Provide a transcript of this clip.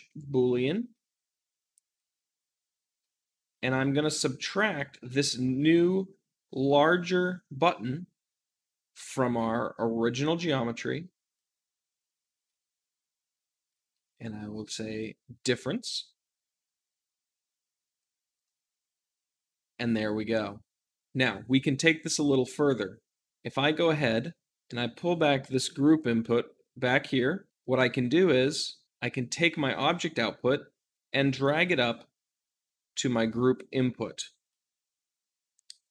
Boolean. And I'm going to subtract this new larger button from our original geometry. And I will say difference. And there we go. Now, we can take this a little further. If I go ahead and I pull back this group input back here, what I can do is I can take my object output and drag it up to my group input.